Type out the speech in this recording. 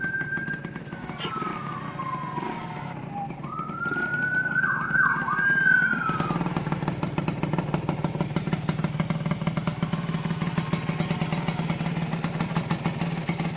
(no speech)